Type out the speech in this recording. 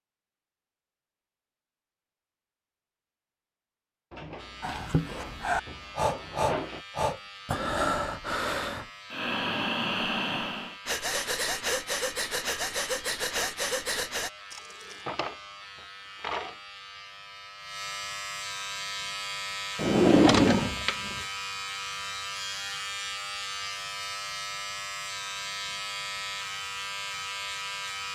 (no speech)